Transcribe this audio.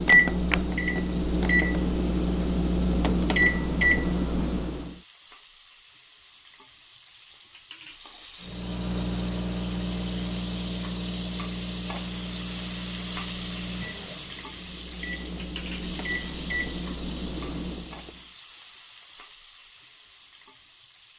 (no speech)